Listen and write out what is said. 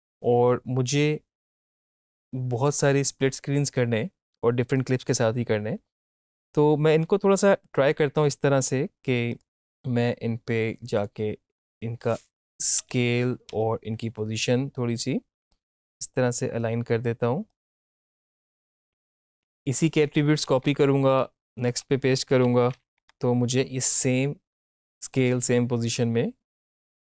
और मुझे बहुत सारी स्प्लिट स्क्रीन्स करने और डिफरेंट क्लिप्स के साथ ही करने, तो मैं इनको थोड़ा सा ट्राई करता हूँ इस तरह से कि मैं इन पे जाके इनका स्केल और इनकी पोजीशन थोड़ी सी इस तरह से अलाइन कर देता हूँ। इसी के एट्रीब्यूट्स कॉपी करूँगा, नेक्स्ट पे पेस्ट करूँगा, तो मुझे इस सेम स्केल सेम पोजीशन में